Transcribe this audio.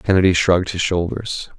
Kennedy shrugged his shoulders.